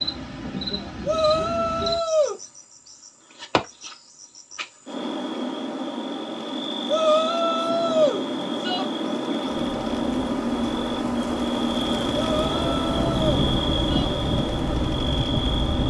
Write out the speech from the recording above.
(no speech)